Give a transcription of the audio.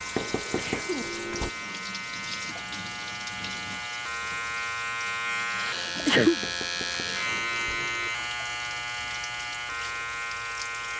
(no speech)